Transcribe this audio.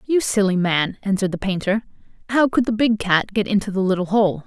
"You silly man," answered the painter. "How could the big cat get into the little hole?"